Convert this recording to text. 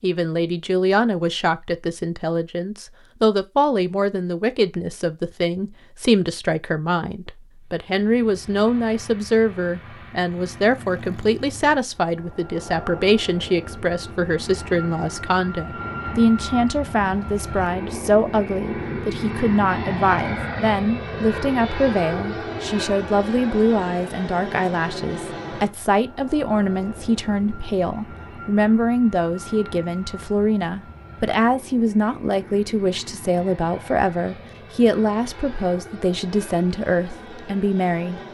Even Lady Juliana was shocked at this intelligence, though the folly more than the wickedness of the thing seemed to strike her mind. But Henry was no nice observer, and was therefore completely satisfied with the disapprobation she expressed for her sister-in-law's conduct. The enchanter found this bride so ugly that he could not advise. Then, lifting up her veil, she showed lovely blue eyes and dark eyelashes. At sight of the ornaments he turned pale, remembering those he had given to Florina. But as he was not likely to wish to sail about forever, he at last proposed that they should descend to earth and be married.